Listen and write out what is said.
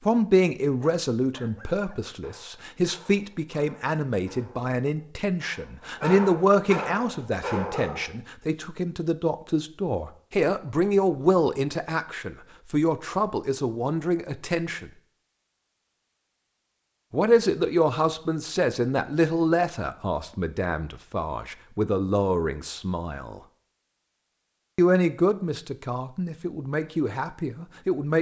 From being irresolute and purposeless, his feet became animated by an intention, and in the working out of that intention they took him to the doctor's door. "Here, bring your will into action, for your trouble is a wandering attention." "What is it that your husband says in that little letter?" asked Madame Defarge, with a lowering smile. "It won't do you any good, Mr. Carton. If it would make you happier, it would make